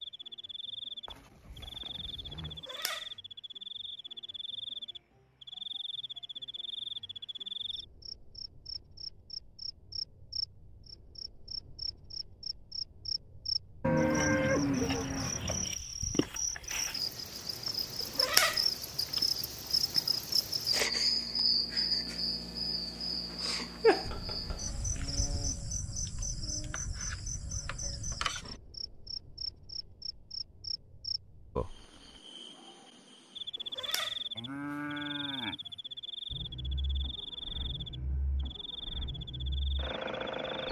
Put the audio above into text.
(no speech)